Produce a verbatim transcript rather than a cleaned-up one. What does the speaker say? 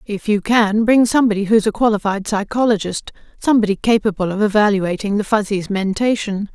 If you can, bring somebody who's a qualified psychologist, somebody capable of evaluating the fuzzy's mentation.